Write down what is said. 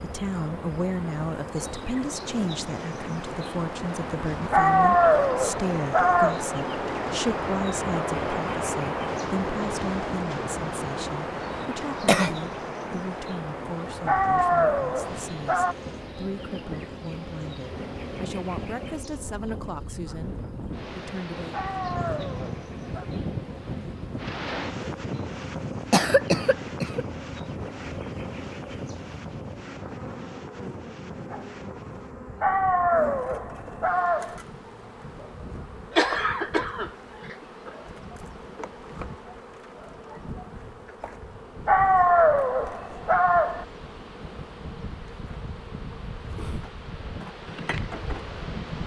The town, aware now of the stupendous change that had come to the fortunes of the Burton family, stared, gossiped, shook wise heads of prophecy, then passed on to the next sensation, which happened to be the return of 4 soldiers from across the seas, 3 crippled, 1 blinded. I shall want breakfast at 7 o'clock, Susan. He turned away.